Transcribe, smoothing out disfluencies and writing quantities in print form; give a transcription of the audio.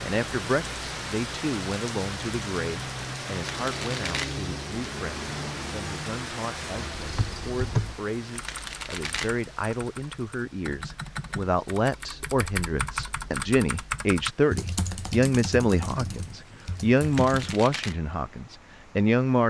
And after breakfast, they too went alone to the grave, and his heart went out to his new friend. Then his untaught husband poured the praises of his buried idol into her ears, without let or hindrance. And Ginny, age 30, young Miss Emily Hawkins, young Morris Washington Hawkins, and young Morris